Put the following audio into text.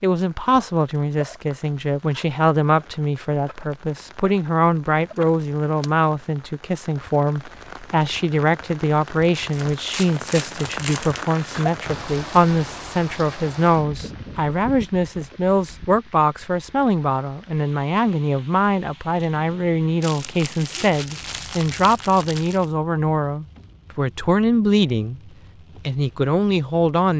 It was impossible to resist kissing Jip when she held him up to me for that purpose, putting her own bright rosy little mouth into kissing form as she directed the operation, which she insisted should be performed symmetrically on the center of his nose. I ravaged Mrs. Mill's workbox for a smelling bottle, and in my agony of mind applied an ivory needle case instead, and dropped all the needles over Nora. They were torn and bleeding, and he could only hold on